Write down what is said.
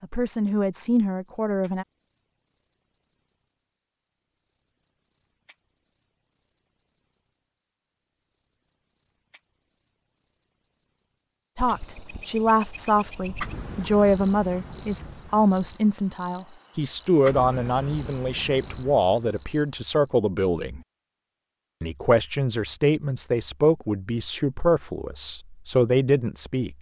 a person who had seen her a quarter of an hour. Talked. She laughed softly. The joy of a mother is almost infantile. He stood on an unevenly shaped wall that appeared to circle the building. Any questions or statements they spoke would be superfluous, so they didn't speak.